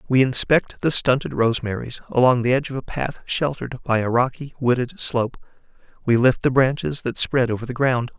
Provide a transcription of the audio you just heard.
We inspect the stunted rosemaries along the edge of a path sheltered by a rocky, wooded slope. We lift the branches that spread over the ground.